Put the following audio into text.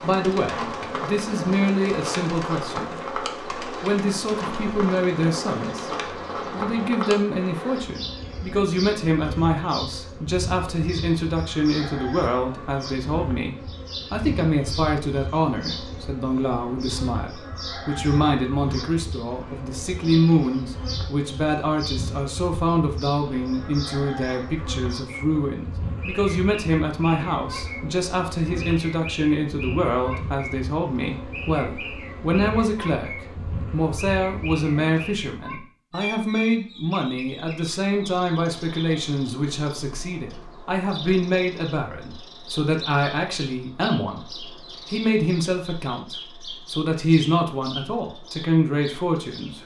By the way, this is merely a simple question. When these sort of people marry their sons, do they give them any fortune? Because you met him at my house, just after his introduction into the world, as they told me. I think I may aspire to that honor, said Danglars with a smile, which reminded Monte Cristo of the sickly moons which bad artists are so fond of daubing into their pictures of ruin. Because you met him at my house, just after his introduction into the world, as they told me. Well, when I was a clerk, Morcerf was a mere fisherman. I have made money at the same time by speculations which have succeeded. I have been made a baron, so that I actually am one. He made himself a count, so that he is not one at all. Second-rate fortunes